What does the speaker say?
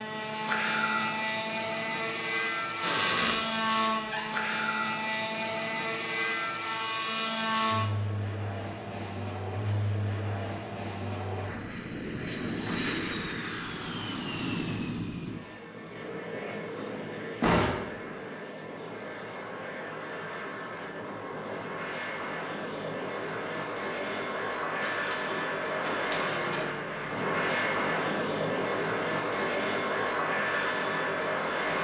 (no speech)